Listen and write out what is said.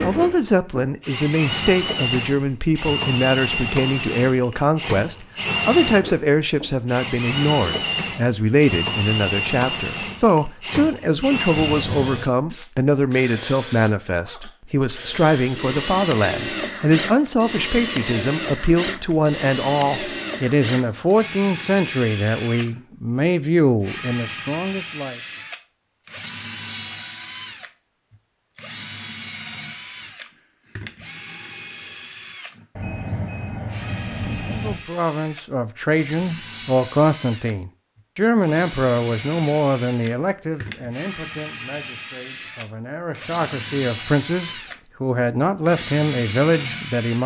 Although the Zeppelin is the main stake of the German people in matters pertaining to aerial conquest, other types of airships have not been ignored, as related in another chapter. Though, soon as one trouble was overcome, another made itself manifest. He was striving for the fatherland, and his unselfish patriotism appealed to one and all. It is in the 14th century that we may view in the strongest light. The province of Trajan or Constantine. German emperor was no more than the elective and impotent magistrate of an aristocracy of princes who had not left him a village that he